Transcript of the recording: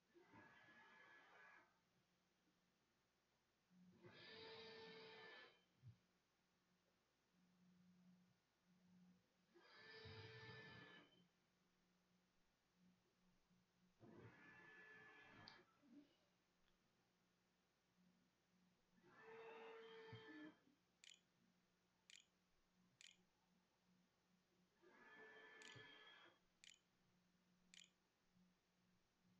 (no speech)